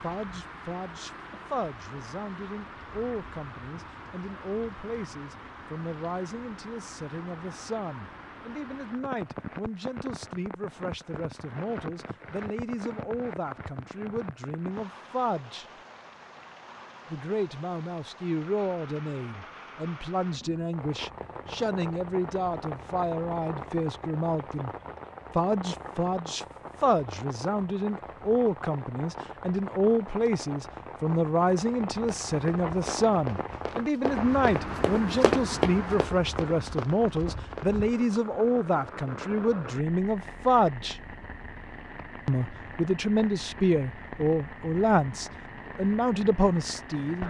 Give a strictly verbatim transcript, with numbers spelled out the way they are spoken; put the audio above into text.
Fudge, fudge, fudge resounded in all companies and in all places, from the rising until the setting of the sun. And even at night, when gentle sleep refreshed the rest of mortals, the ladies of all that country were dreaming of fudge. The great Mowmowsky roared amain, and plunged in anguish, shunning every dart of fire-eyed fierce Grimalkin. Fudge, fudge, fudge resounded in all companies and in all places, from the rising until the setting of the sun. And even at night, when gentle sleep refreshed the rest of mortals, the ladies of all that country were dreaming of fudge. With a tremendous spear, or, or lance, and mounted upon a steed,